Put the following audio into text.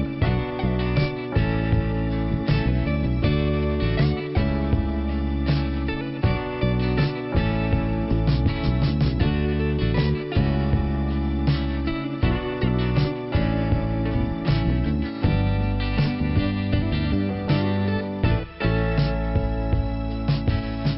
(no speech)